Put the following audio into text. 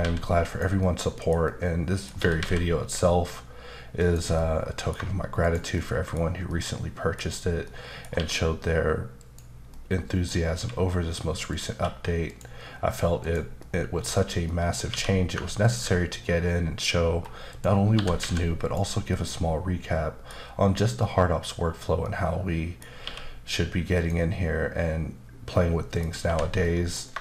I'm glad for everyone's support, and this very video itself is a token of my gratitude for everyone who recently purchased it and showed their enthusiasm over this most recent update. I felt it with such a massive change, it was necessary to get in and show not only what's new, but also give a small recap on just the HardOps workflow and how we should be getting in here and playing with things nowadays.